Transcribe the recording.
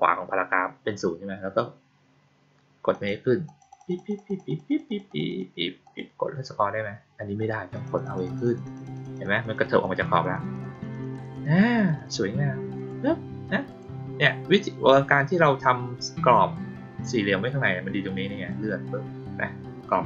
ขวาของพารากราฟเป็น0ใช่ไหมแล้วก็กดให้ขึ้นปิ๊บกดแล้วสกอร์ได้ไหมอันนี้ไม่ได้ต้องกดเอาขึ้นเห็นไหมมันกระเถิบออกมาจากขอบแล้วสวยงามนะเนี่ยวิธีการที่เราทำกรอบสี่เหลี่ยมไว้ข้างในมันดีตรงนี้นี่ไงเลื่อนปึ๊บนะกรอบ